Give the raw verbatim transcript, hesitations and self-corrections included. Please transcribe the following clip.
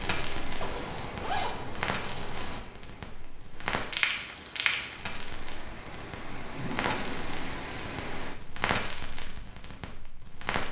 (no speech)